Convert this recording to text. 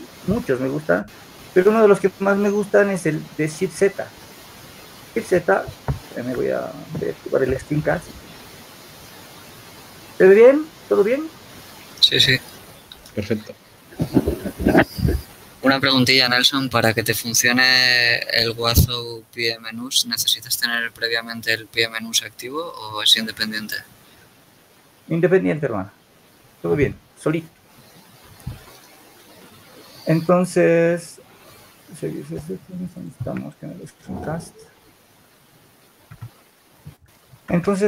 muchos me gustan, pero uno de los que más me gustan es el de ShiftZ. ShiftZ, me voy a activar el screencast. ¿Se ve bien? ¿Todo bien? Sí, sí. Perfecto. Una preguntilla, Nelson. Para que te funcione el Wazow PMNUS, ¿necesitas tener previamente el PMNUS activo o es independiente? Independiente, hermano. Todo bien, solito. Entonces, estamos con el screencast. Entonces,